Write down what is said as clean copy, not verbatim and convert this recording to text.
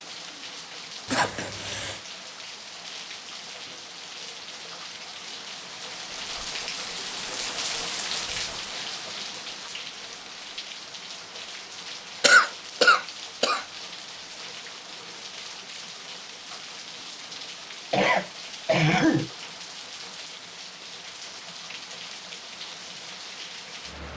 (no speech)